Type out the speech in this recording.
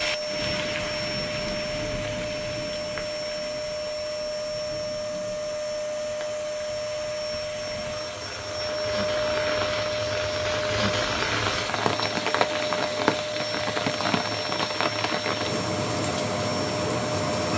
(no speech)